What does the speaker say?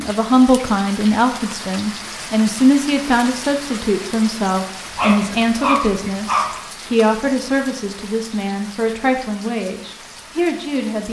of a humble kind in Elphinstone, and as soon as he had found a substitute for himself in his answer to business, he offered his services to this man for a trifling wage. Here Jude had